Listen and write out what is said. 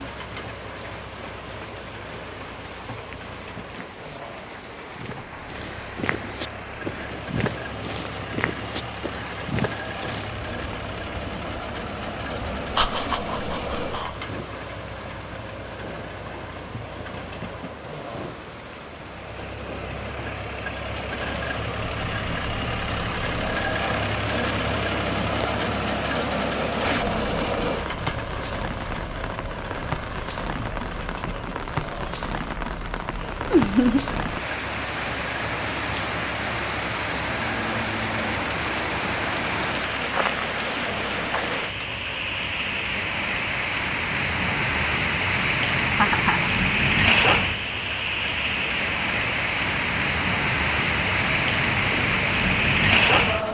(no speech)